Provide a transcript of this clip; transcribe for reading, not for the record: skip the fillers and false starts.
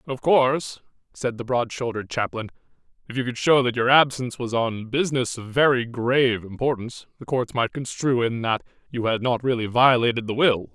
"Of course," said the broad-shouldered chaplain, "if you could show that your absence was on business of very grave importance, the courts might construe in that you had not really violated the will."